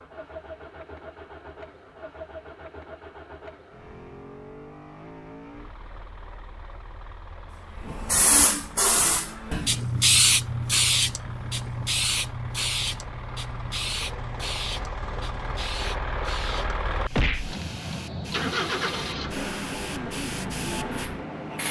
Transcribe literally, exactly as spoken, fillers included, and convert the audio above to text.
(no speech)